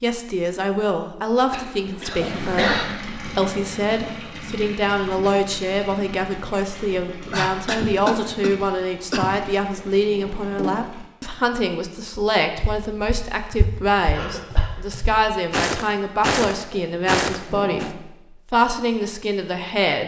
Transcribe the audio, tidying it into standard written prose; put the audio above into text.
"Yes, dears, I will. I love to think and speak of her," Elsie said, sitting down in a low chair, while he gathered closely round her, the older two one on each side, the others leaning upon her lap. If hunting was to select one of the most active braves, and disguise him by tying a buffalo skin around his body, fastening the skin to the head